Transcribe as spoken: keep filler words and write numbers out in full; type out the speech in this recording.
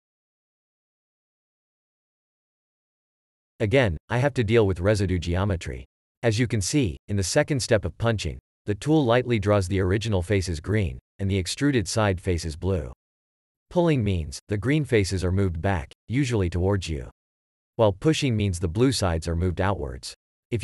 Again, I have to deal with residue geometry. As you can see, in the second step of punching, the tool lightly draws the original faces green, and the extruded side faces blue. Pulling means, the green faces are moved back, usually towards you, while pushing means the blue sides are moved outwards.